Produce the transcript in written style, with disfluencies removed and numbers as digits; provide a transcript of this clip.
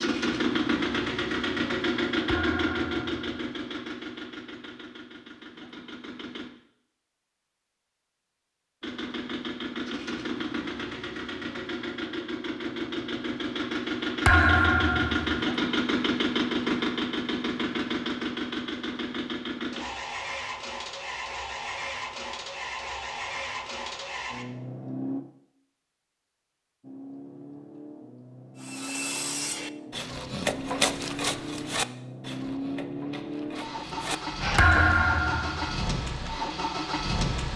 (no speech)